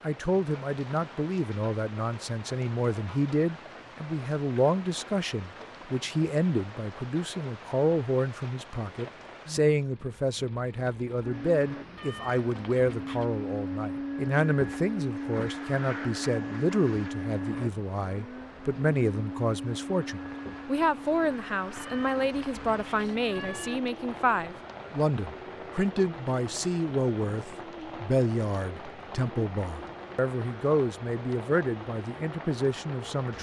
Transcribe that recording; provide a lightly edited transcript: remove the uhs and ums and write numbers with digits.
I told him I did not believe in all that nonsense any more than he did, and we had a long discussion, which he ended by producing a coral horn from his pocket, saying the professor might have the other bed if I would wear the coral all night. Inanimate things, of course, cannot be said literally to have the evil eye, but many of them cause misfortune. We have 4 in the house, and my lady has brought a fine maid, I see, making 5. London. Printed by C. Roworth, Belliard, Temple Bar. Wherever he goes may be averted by the interposition of some